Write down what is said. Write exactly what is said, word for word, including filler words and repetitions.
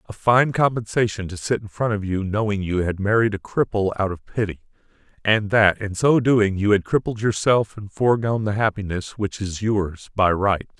A fine compensation to sit in front of you knowing you had married a cripple out of pity, and that, in so doing, you had crippled yourself and foregone the happiness which is yours by right.